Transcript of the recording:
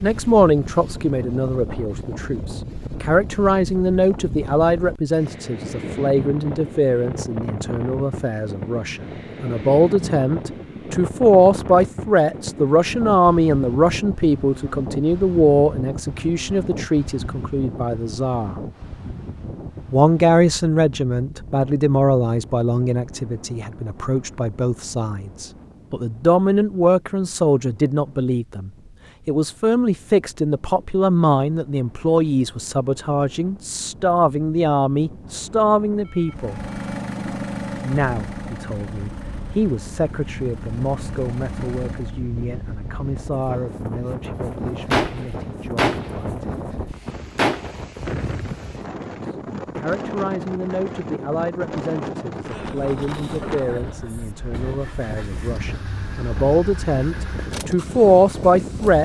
Next morning, Trotsky made another appeal to the troops, characterizing the note of the Allied representatives as a flagrant interference in the internal affairs of Russia, and a bold attempt to force by threats the Russian army and the Russian people to continue the war in execution of the treaties concluded by the Tsar. One garrison regiment, badly demoralized by long inactivity, had been approached by both sides. But the dominant worker and soldier did not believe them. It was firmly fixed in the popular mind that the employees were sabotaging, starving the army, starving the people. Now, he told me, he was secretary of the Moscow Metal Workers Union and a commissar of the Military Revolutionary Committee joint party. Characterizing the note of the Allied representatives as a flagrant interference in the internal affairs of Russia, and a bold attempt to force by threat